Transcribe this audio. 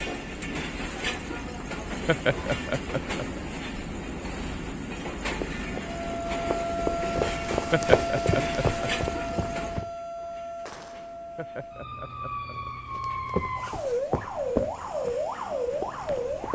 (no speech)